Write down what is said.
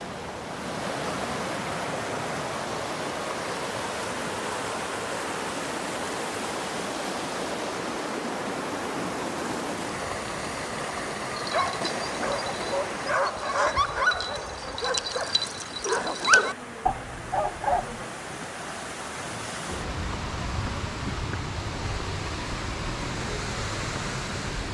(no speech)